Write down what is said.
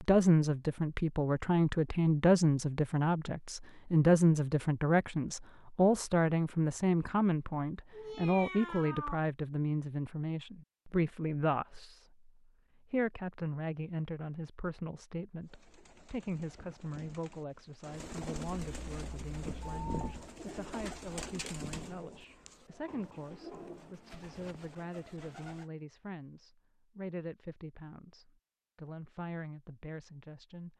dozens of different people were trying to attain dozens of different objects in dozens of different directions, all starting from the same common point and all equally deprived of the means of information. Briefly thus. Here Captain Raggy entered on his personal statement, taking his customary vocal exercise through the longest words of the English language with the highest elocutionary relish. The second course was to deserve the gratitude of the young lady's friends, rated at £50. Dylan, firing at the bare suggestion,